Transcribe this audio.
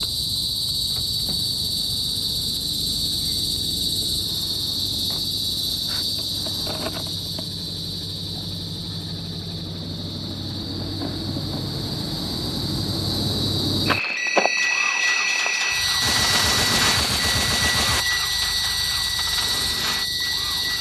(no speech)